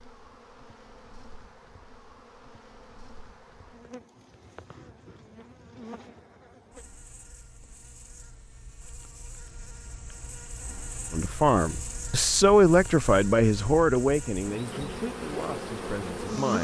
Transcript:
On the farm, so electrified by his horrid awakening that he completely lost his presence of mind.